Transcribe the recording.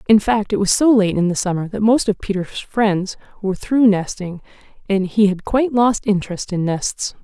In fact, it was so late in the summer that most of Peter's friends were through nesting, and he had quite lost interest in nests.